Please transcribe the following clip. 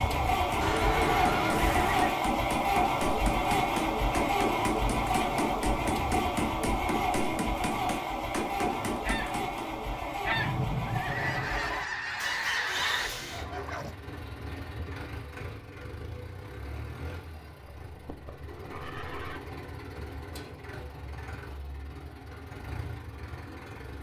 (no speech)